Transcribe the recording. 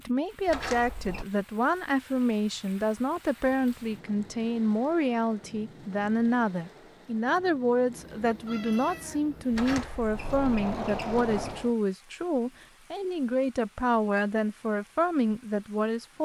It may be objected that one affirmation does not apparently contain more reality than another. In other words, that we do not seem to need for affirming that what is true any greater power than for affirming that what is false.